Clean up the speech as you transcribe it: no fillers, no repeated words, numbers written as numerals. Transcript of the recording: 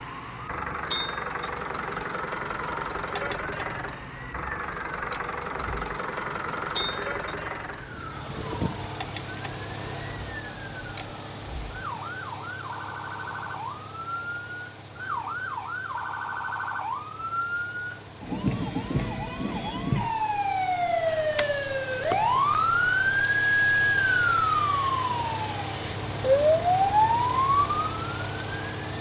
(no speech)